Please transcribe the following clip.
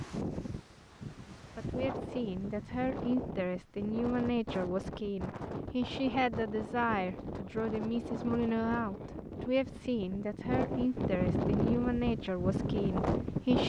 But we had seen that her interest in human nature was keen, and she had a desire to draw the Mrs. Molyneux out. We have seen that her interest in human nature was keen, and